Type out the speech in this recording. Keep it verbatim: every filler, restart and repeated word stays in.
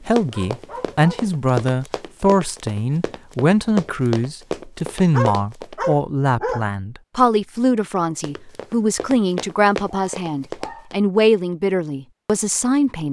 Helgi and his brother Thorstein went on a cruise to Finnmark or Lapland. Polly flew to Franzi, who was clinging to Grandpapa's hand and wailing bitterly. It was a sign painting.